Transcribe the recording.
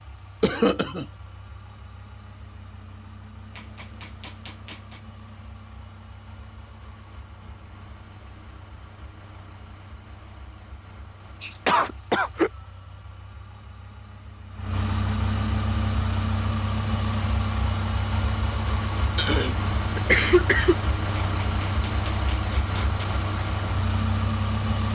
(no speech)